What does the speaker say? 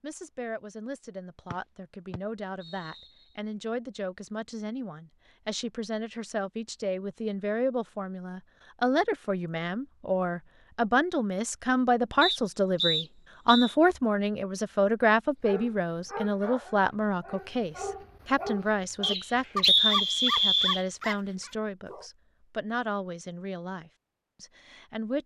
Mrs. Barrett was enlisted in the plot, there could be no doubt of that, and enjoyed the joke as much as anyone, as she presented herself each day with the invariable formula, "A letter for you, ma'am," or "A bundle, miss, come by the parcels delivery." On the fourth morning it was a photograph of baby Rose in a little flat morocco case. Captain Bryce was exactly the kind of sea captain that is found in storybooks, but not always in real life, and which